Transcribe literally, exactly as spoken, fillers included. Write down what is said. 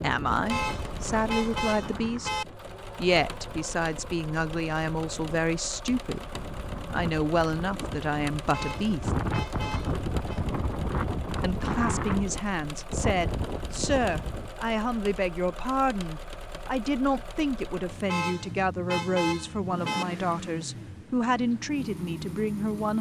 "Am I?" sadly replied the beast. "Yet, besides being ugly, I am also very stupid. I know well enough that I am but a beast." And clasping his hands, said, "Sir, I humbly beg your pardon. I did not think it would offend you to gather a rose for one of my daughters, who had entreated me to bring her one